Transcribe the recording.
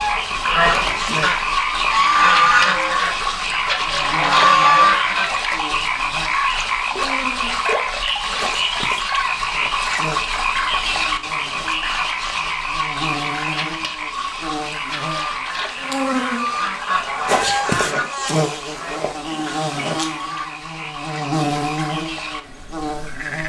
(no speech)